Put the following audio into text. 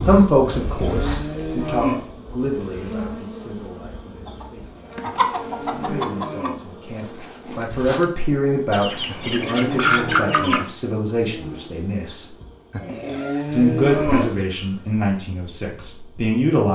Some folks, of course, who talk glibly about these simple life-or-death safety issues betray themselves and can't by forever peering about for the artificial excitement of civilization which they miss. It's in good preservation in 1906, being utilized